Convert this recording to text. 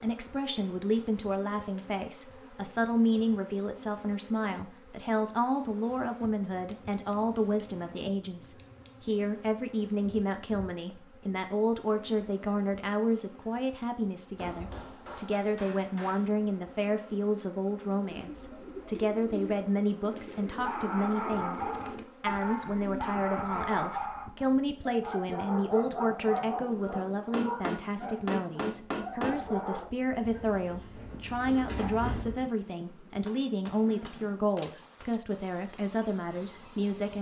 An expression would leap into her laughing face, a subtle meaning reveal itself in her smile that held all the lore of womanhood and all the wisdom of the ages. Here, every evening he met Kilmeny. In that old orchard they garnered hours of quiet happiness together. Together they went wandering in the fair fields of old romance. Together they read many books and talked of many things. And, when they were tired of all else, Kilmeny played to him, and the old orchard echoed with her lovely, fantastic melodies. Hers was the spirit of Ithuriel, trying out the dross of everything, and leaving only the pure gold. Discussed with Eric, as other matters, music,